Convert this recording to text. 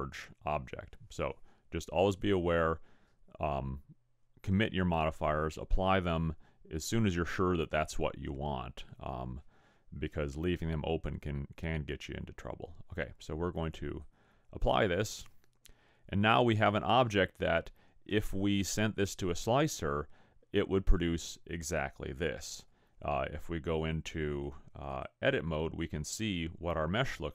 object. So just always be aware, commit your modifiers, apply them as soon as you're sure that that's what you want, because leaving them open can get you into trouble. Okay, so we're going to apply this, and now we have an object that if we sent this to a slicer, it would produce exactly this. If we go into edit mode, we can see what our mesh looks